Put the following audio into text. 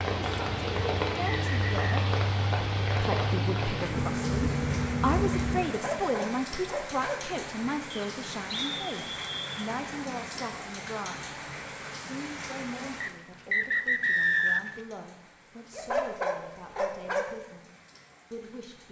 Don't you work? Croaked the Woodpecker crossly. I was afraid of spoiling my pretty frock coat and my silver shining horse. Nightingale sat in the grass, seeming so mournfully that all the creatures on the ground below went sorrowfully about their daily business, but wished